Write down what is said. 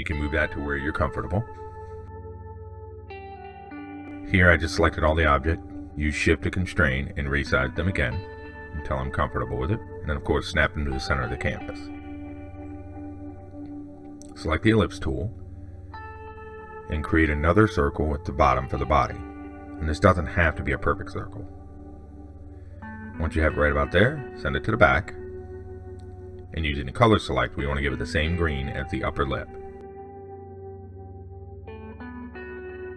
You can move that to where you're comfortable. Here I just selected all the object, use Shift to constrain, and resize them again until I'm comfortable with it, and then of course snap them to the center of the canvas. Select the ellipse tool and create another circle at the bottom for the body. And this doesn't have to be a perfect circle. Once you have it right about there, send it to the back, and using the color select, we want to give it the same green as the upper lip.